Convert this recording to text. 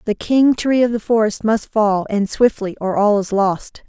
The king tree of the forest must fall, and swiftly, or all is lost.